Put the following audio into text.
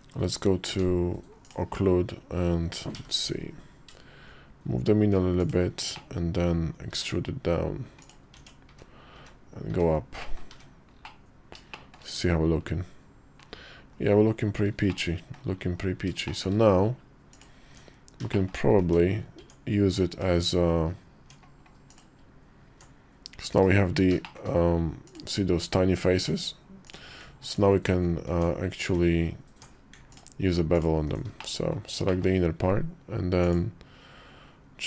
Let's go to occlude and let's see. Move them in a little bit and then extrude it down and go up. See how we're looking. Yeah, we're looking pretty peachy. So now we can probably use it as so now we have the see those tiny faces. So now we can actually use a bevel on them. So select the inner part and then